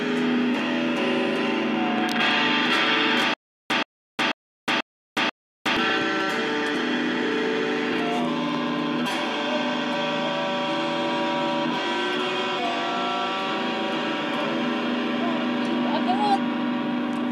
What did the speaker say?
(no speech)